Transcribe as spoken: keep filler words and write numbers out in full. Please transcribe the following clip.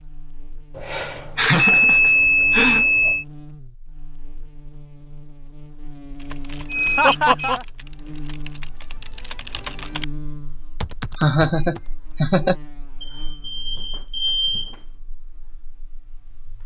(no speech)